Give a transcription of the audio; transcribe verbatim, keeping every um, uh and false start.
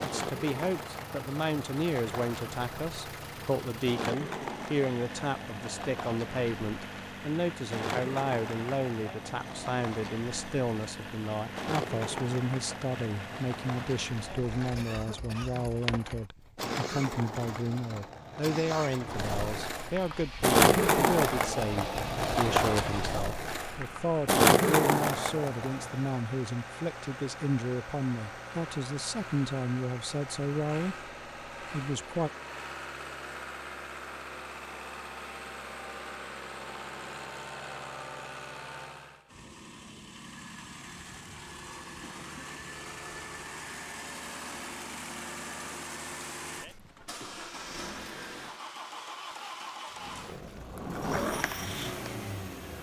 It's to be hoped that the mountaineers won't attack us, thought the deacon, hearing the tap of the stick on the pavement, and noticing how loud and lonely the tap sounded in the stillness of the night. Athos was in his study, making additions to his memoirs when Raoul entered, accompanied by Grimaud. Though they are infidels, they are good people who will be saved, he assured himself. Authority will draw my sword against the man who has inflicted this injury upon me. That is the second time you have said so, Raoul. It was quite...